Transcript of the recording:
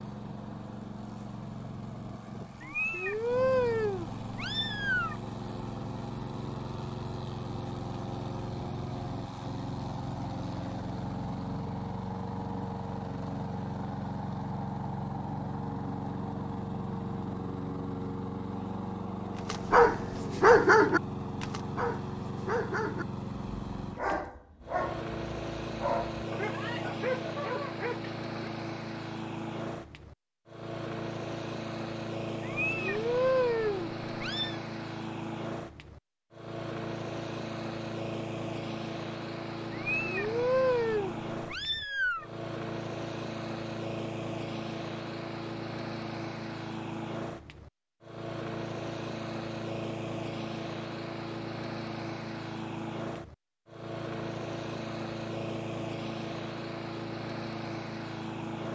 (no speech)